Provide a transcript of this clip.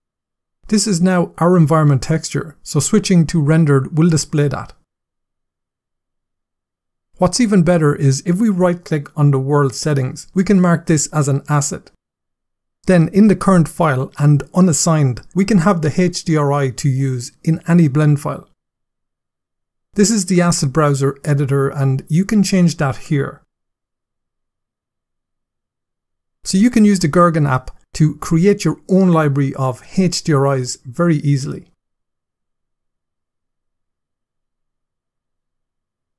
This is now our environment texture, so switching to rendered will display that. What's even better is if we right-click on the world settings, we can mark this as an asset. Then in the current file and unassigned, we can have the HDRI to use in any blend file. This is the asset browser editor and you can change that here. So you can use the Gergen app to create your own library of HDRIs very easily.